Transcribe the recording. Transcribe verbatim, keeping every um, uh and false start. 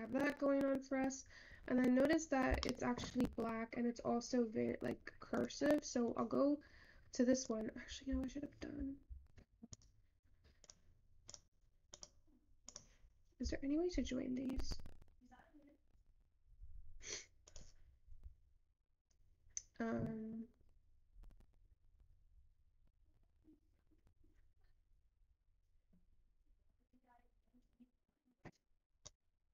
have that going on for us. And then notice that it's actually black and it's also very like cursive. So I'll go to this one. Actually, you know, I should have done. Is there any way to join these? Um.